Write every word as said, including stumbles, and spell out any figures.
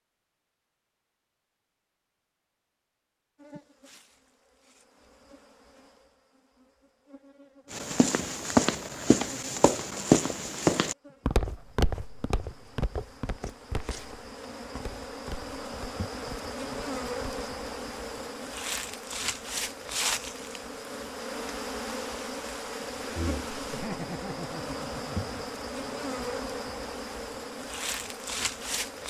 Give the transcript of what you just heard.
(no speech)